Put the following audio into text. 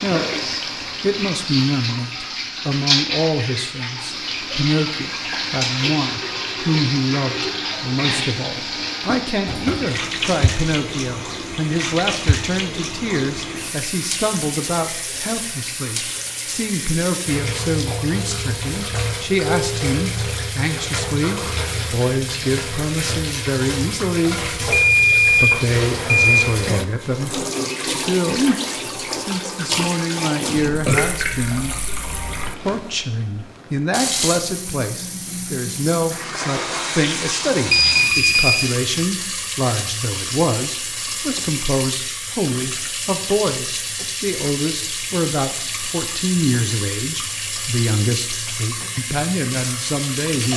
It must be known that, among all his friends, Pinocchio had one whom he loved most of all. "I can't either," cried Pinocchio, and his laughter turned to tears as he stumbled about helplessly. Seeing Pinocchio so grief-stricken, she asked him anxiously, "Boys give promises very easily, but they as easily forget them. Still, since this morning my ear has been torturing. In that blessed place there is no such thing as study. Its population, large though it was composed wholly of boys. The oldest were about 14 years of age, the youngest a companion, and someday he